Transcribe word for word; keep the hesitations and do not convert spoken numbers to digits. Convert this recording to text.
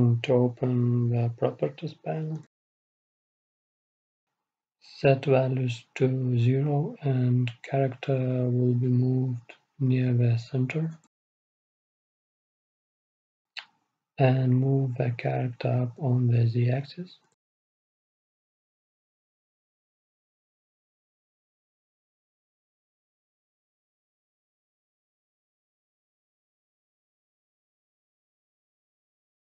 To open the properties panel, set values to zero and character will be moved near the center, and move the character up on the z-axis.